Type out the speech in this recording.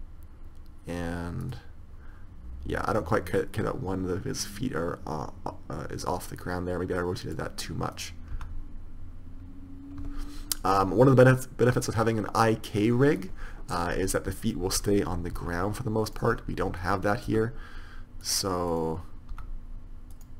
And yeah, I don't quite care that one of his feet are is off the ground there. Maybe I rotated that too much. One of the benefits of having an IK rig is that the feet will stay on the ground for the most part. We don't have that here, so